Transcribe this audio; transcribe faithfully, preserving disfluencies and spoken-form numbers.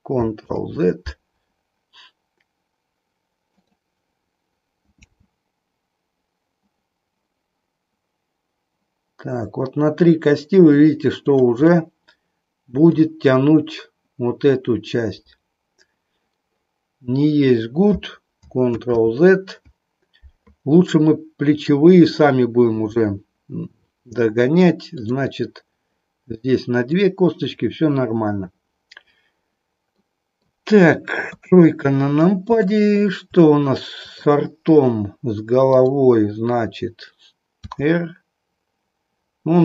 контрол-зет. Так, вот на три кости вы видите, что уже будет тянуть вот эту часть. Не есть good, контрол-зет. Лучше мы плечевые сами будем уже догонять. Значит, здесь на две косточки все нормально. Так, тройка на нампаде. Что у нас с артом, с головой? Значит, R.